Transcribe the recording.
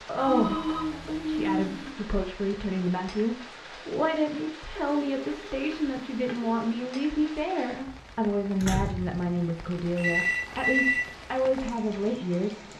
Oh, she added reproachfully, turning to Matthew. Why didn't you tell me at the station that you didn't want me to leave me there? I've always imagined that my name was Cordelia. At least, I always have of late years.